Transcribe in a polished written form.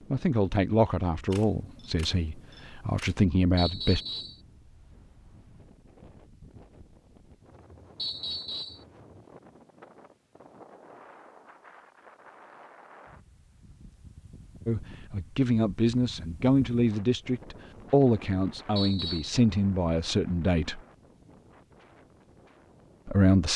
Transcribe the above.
I think I'll take Locket after all, says he, after thinking about it best. Giving up business and going to leave the district, all accounts owing to be sent in by a certain date. Around the